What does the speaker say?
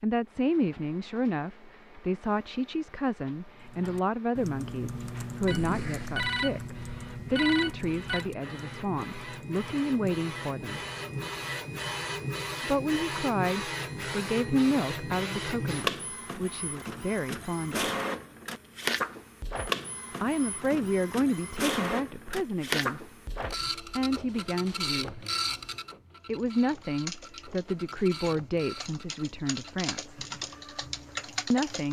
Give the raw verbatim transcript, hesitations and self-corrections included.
And that same evening, sure enough, they saw Chi-Chi's cousin and a lot of other monkeys, who had not yet got sick, sitting in the trees by the edge of the swamp, looking and waiting for them. But when he cried, they gave him milk out of the coconut, which he was very fond of. "I am afraid we are going to be taken back to prison again." And he began to weep. It was nothing that the decree bore date since his return to France. Nothing